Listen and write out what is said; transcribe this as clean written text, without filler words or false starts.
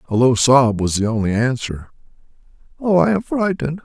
A low sob was the only answer. "Oh, I am frightened.